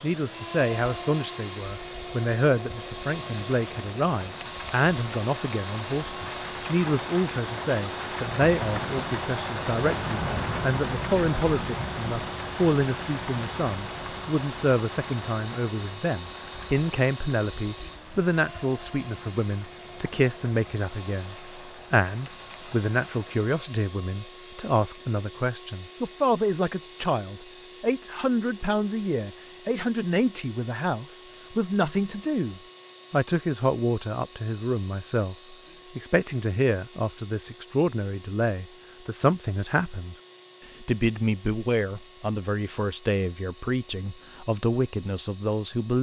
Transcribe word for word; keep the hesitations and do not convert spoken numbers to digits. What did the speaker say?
Needless to say how astonished they were when they heard that Mister Franklin Blake had arrived, and had gone off again on horseback. Needless also to say that they asked awkward questions directly, and that the foreign politics and the falling asleep in the sun wouldn't serve a second time over with them. In came Penelope, with the natural sweetness of women, to kiss and make it up again, and, with the natural curiosity of women, to ask another question. Your father is like a child. Eight hundred pounds a year, eight hundred and eighty with a house, with nothing to do. I took his hot water up to his room myself, expecting to hear, after this extraordinary delay, that something had happened. To bid me beware, on the very first day of your preaching, of the wickedness of those who believe.